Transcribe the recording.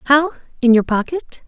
How? In your pocket?